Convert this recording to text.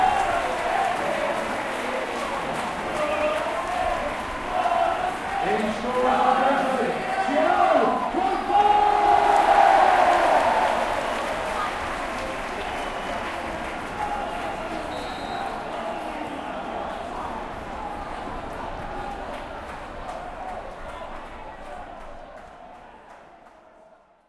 (no speech)